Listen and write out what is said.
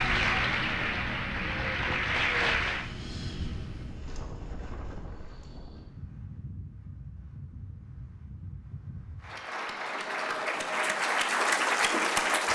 (no speech)